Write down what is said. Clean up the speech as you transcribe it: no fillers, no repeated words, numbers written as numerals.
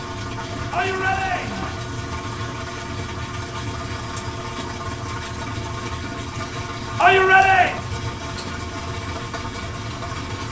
Are you ready? Are you ready?